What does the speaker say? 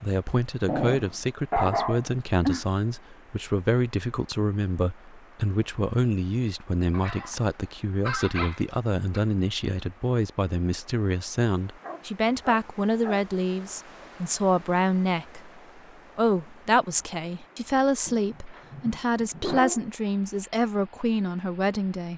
They appointed a code of secret passwords and countersigns which were very difficult to remember, and which were only used when they might excite the curiosity of the other and uninitiated boys by their mysterious sound. She bent back one of the red leaves and saw a brown neck. Oh, that was Kay. She fell asleep and had as pleasant dreams as ever a queen on her wedding day.